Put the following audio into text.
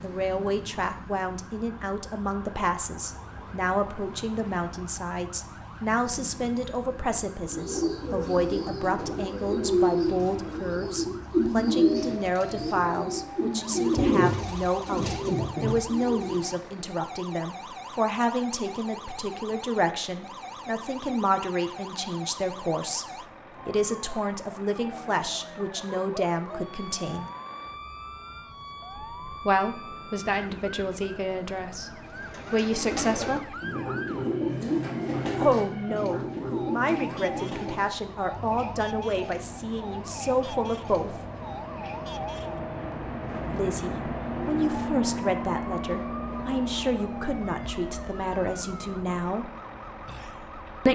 The railway track wound in and out among the passes, now approaching the mountain sides, now suspended over precipices, avoiding abrupt angles by bold curves, plunging into narrow defiles which seemed to have no outlet. There was no use of interrupting them, for having taken a particular direction, nothing can moderate and change their course. It is a torrent of living flesh which no dam could contain. Well, was that individual's eager address. Were you successful? Oh, no. My regrets and compassion are all done away by seeing you so full of both. Lizzie, when you first read that letter, I am sure you could not treat the matter as you do now.